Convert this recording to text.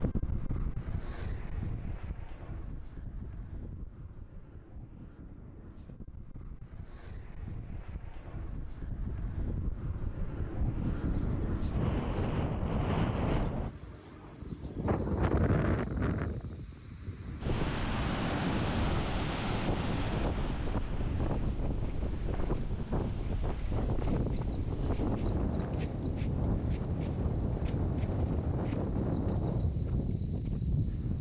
(no speech)